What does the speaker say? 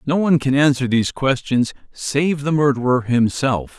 No one can answer these questions save the murderer himself.